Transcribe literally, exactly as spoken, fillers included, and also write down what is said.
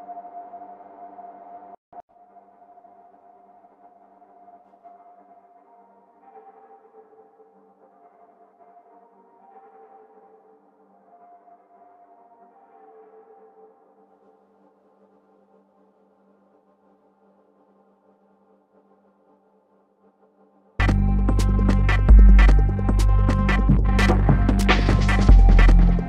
(no speech)